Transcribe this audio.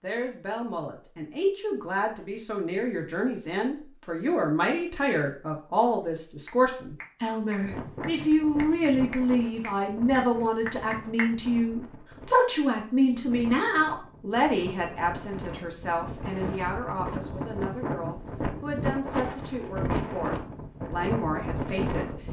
There's Belle Mullet, and ain't you glad to be so near your journey's end? For you are mighty tired of all this discoursin'. Elmer, if you really believe I never wanted to act mean to you, don't you act mean to me now. Letty had absented herself, and in the outer office was another girl who had done substitute work before. Langmore had fainted,